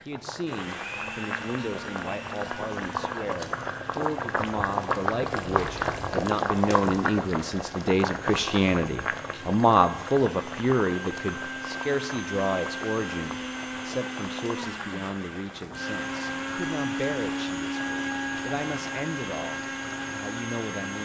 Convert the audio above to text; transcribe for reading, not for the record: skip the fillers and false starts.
He had seen, from his windows in Whitehall Parliament Square, filled with the mob the like of which had not been known in England since the days of Christianity, a mob full of a fury that could scarcely draw its origin except from sources beyond the reach of sense. "I could not bear it," she whispered, "that I must end it all. You know what I mean.